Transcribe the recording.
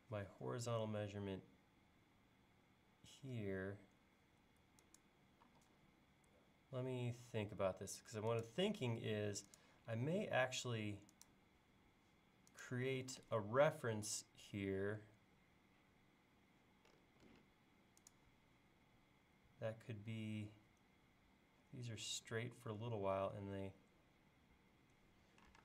my horizontal measurement here. Let me think about this, because what I'm thinking is I may actually create a reference here that could be, these are straight for a little while and they